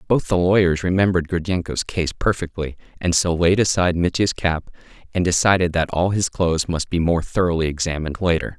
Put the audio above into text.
Both the lawyers remembered Gordyenko's case perfectly, and so laid aside Mitya's cap and decided that all his clothes must be more thoroughly examined later.